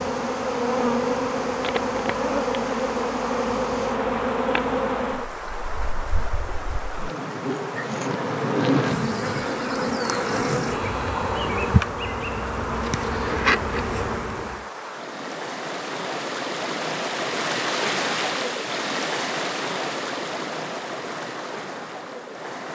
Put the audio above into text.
(no speech)